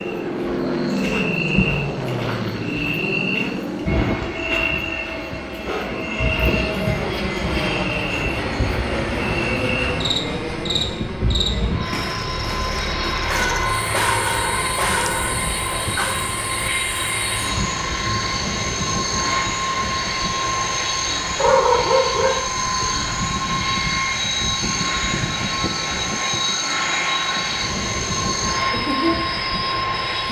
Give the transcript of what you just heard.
(no speech)